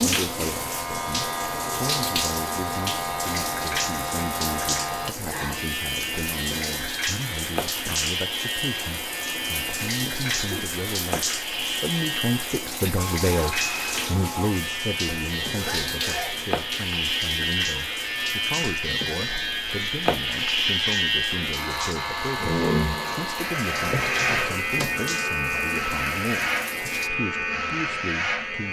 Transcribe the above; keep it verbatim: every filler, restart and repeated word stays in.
Suddenly transfixed the dark veil, and it glowed steadily in the center of the box-shaped Chinese side window. The powers, therefore, the dim one, since only this window would serve the purpose, must have been looking at something very somebody upon the moor. He was fiercely